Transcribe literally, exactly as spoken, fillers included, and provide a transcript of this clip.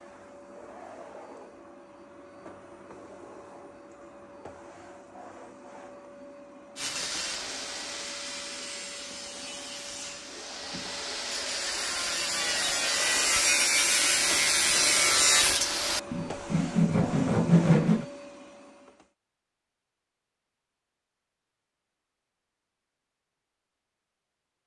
(no speech)